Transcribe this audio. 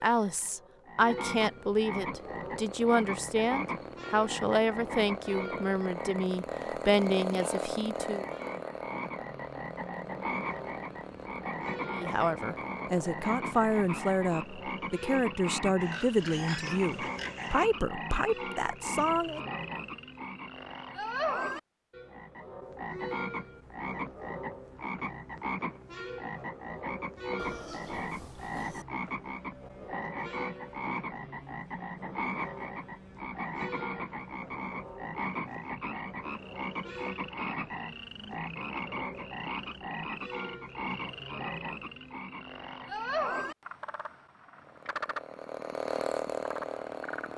Alice, I can't believe it. Did you understand? How shall I ever thank you, murmured Demi, bending as if he too... However, as it caught fire and flared up, the characters started vividly into view. Piper, pipe that song!